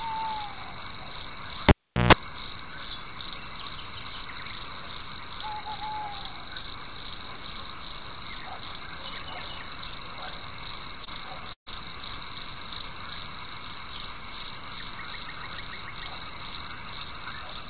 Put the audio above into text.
(no speech)